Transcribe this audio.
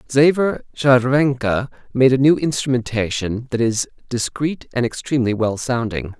Xaver Scharwenka made a new instrumentation that is discreet and extremely well-sounding.